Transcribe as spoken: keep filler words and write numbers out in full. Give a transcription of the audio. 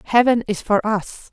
Heaven is for us.